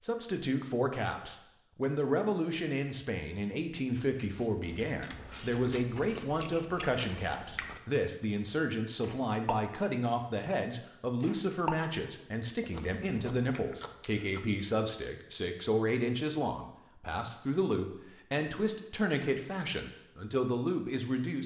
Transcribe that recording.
Substitute for caps. When the revolution in Spain in 1854 began, there was a great want of percussion caps. This the insurgents supplied by cutting off the heads of lucifer matches and sticking them into the nipples. Take a piece of stick 6 or 8 inches long, pass through the loop, and twist tourniquet fashion until the loop is reduced